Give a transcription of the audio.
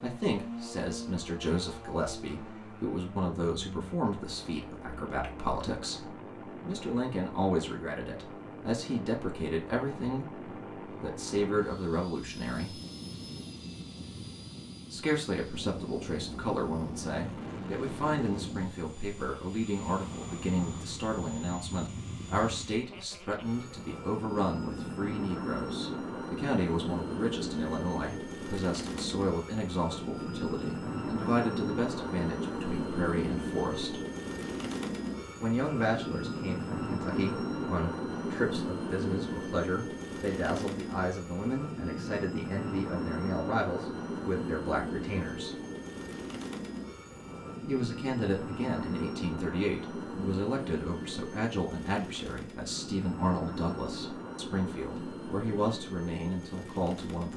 I think, says Mr. Joseph Gillespie, who was one of those who performed this feat of acrobatic politics, Mr. Lincoln always regretted it, as he deprecated everything that savored of the revolutionary. Scarcely a perceptible trace of color, one would say, yet we find in the Springfield paper a leading article beginning with the startling announcement, "Our state is threatened to be overrun with free Negroes." The county was one of the richest in Illinois, possessed a soil of inexhaustible fertility, and divided to the best advantage between prairie and forest. When young bachelors came from Kentucky on trips of business or pleasure, they dazzled the eyes of the women and excited the envy of their male rivals with their black retainers. He was a candidate again in 1838, and was elected over so agile an adversary as Stephen Arnold Douglas, at Springfield, where he was to remain until called to one of the